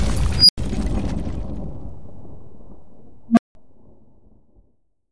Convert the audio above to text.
(no speech)